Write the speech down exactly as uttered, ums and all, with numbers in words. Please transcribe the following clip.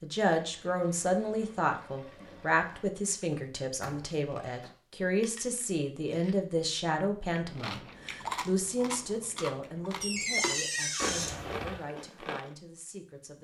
The judge, grown suddenly thoughtful, rapped with his fingertips on the table edge, curious to see the end of this shadow pantomime. Lucian stood still and looked intently at Santa, the right to pry into the secrets of the